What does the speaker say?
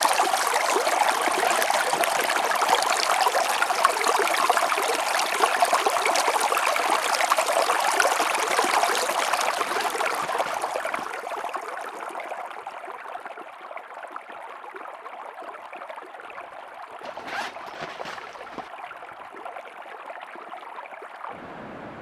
(no speech)